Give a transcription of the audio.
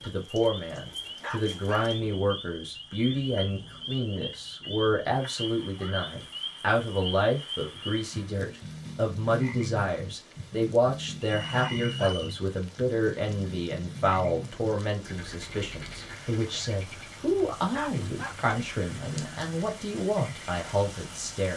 To the poor man, to the grimy workers, beauty and cleanness were absolutely denied. Out of a life of greasy dirt, of muddy desires, they watched their happier fellows with a bitter envy and foul, tormenting suspicions. The witch said, "Who are you, Crime Shrimman, and what do you want?" I halted, staring.